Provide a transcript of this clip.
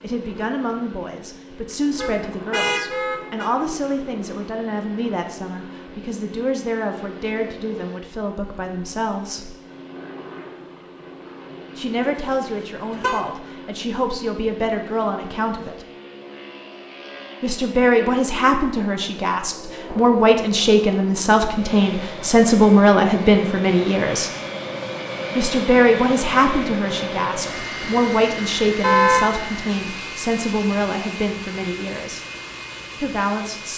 It had begun among the boys, but soon spread to the girls; and all the silly things that were done in Avonlea that summer, because the doers thereof were dared to do them, would fill a book by themselves. She never tells you it's your own fault, and she hopes you'll be a better girl on account of it. "Mr. Barry, what has happened to her?" she gasped, more white and shaken than the self-contained, sensible Marilla had been for many years. "Mr. Barry, what has happened to her?" she gasped, more white and shaken than the self-contained, sensible Marilla had been for many years. Her balance